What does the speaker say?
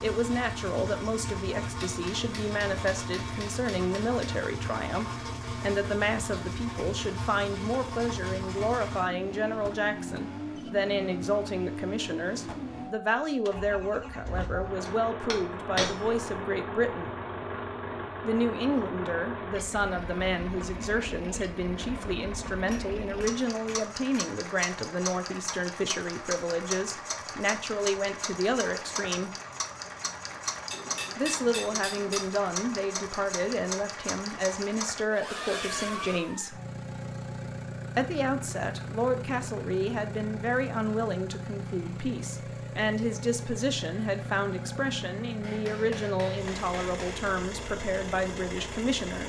It was natural that most of the ecstasy should be manifested concerning the military triumph, and that the mass of the people should find more pleasure in glorifying General Jackson than in exalting the commissioners. The value of their work, however, was well proved by the voice of Great Britain. The New Englander, the son of the man whose exertions had been chiefly instrumental in originally obtaining the grant of the northeastern fishery privileges, naturally went to the other extreme. This little having been done, they departed and left him as minister at the court of St. James. At the outset, Lord Castlereagh had been very unwilling to conclude peace, and his disposition had found expression in the original intolerable terms prepared by the British commissioners.